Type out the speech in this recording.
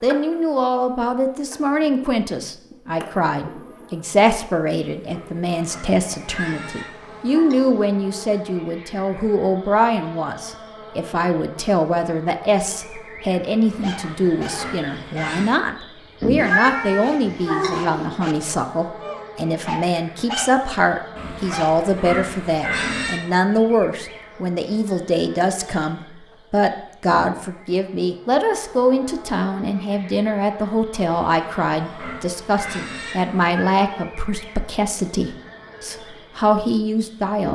Then you knew all about it this morning, Quintus, I cried, exasperated at the man's taciturnity. You knew when you said you would tell who O'Brien was, if I would tell whether the S had anything to do with Skinner. Why not? We are not the only bees around the honeysuckle, and if a man keeps up heart, he's all the better for that, and none the worse when the evil day does come. But God forgive me. Let us go into town and have dinner at the hotel, I cried, disgusted at my lack of perspicacity. How he used dialogue.